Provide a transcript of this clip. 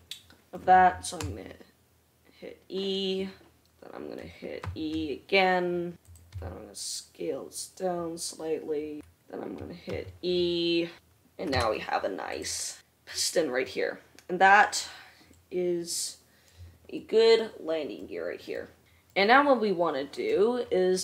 of that. So I'm going to hit E, then I'm going to hit E again, then I'm going to scale this down slightly, then I'm going to hit E, and now we have a nice piston right here. And that is a good landing gear right here. And now what we want to do is